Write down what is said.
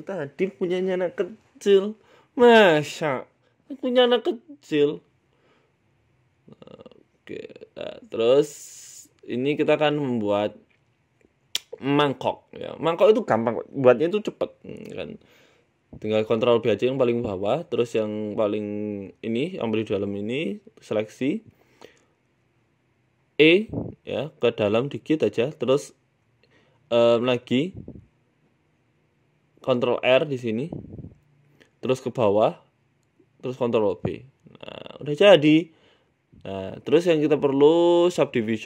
Tadi punya anak kecil. Masa punya anak kecil. Oke, nah, terus ini kita akan membuat mangkok ya. Mangkok itu gampang, buatnya itu cepet kan. Tinggal kontrol B aja yang paling bawah, terus yang paling ini yang di dalam ini seleksi E ya, ke dalam dikit aja, terus lagi kontrol R di sini, terus ke bawah, terus kontrol B. Nah, udah jadi. Nah, terus yang kita perlu subdivision.